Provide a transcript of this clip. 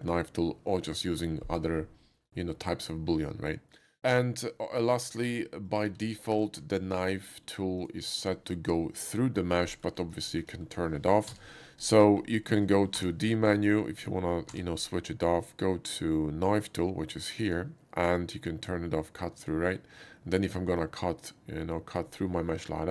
knife tool or just using other, types of bouillon, right? And lastly, by default, the knife tool is set to go through the mesh, but obviously you can turn it off. So you can go to the menu if you want to, switch it off, go to knife tool, which is here, and you can turn it off, cut through, right? And then if I'm going to cut through my mesh like